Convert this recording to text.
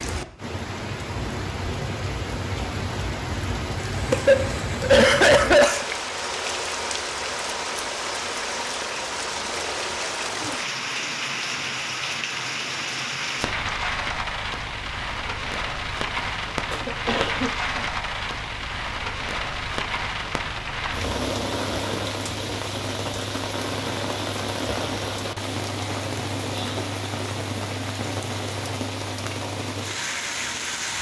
(no speech)